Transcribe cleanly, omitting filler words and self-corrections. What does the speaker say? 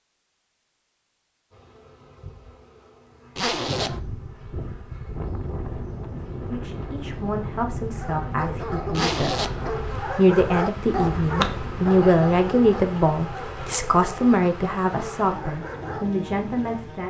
Each one helps himself as he pleases. Near the end of the evening, in a well-regulated ball, it is customary to have a supper, when the gentlemen stand